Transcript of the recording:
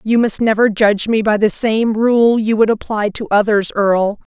You must never judge me by the same rule you would apply to others, Earl.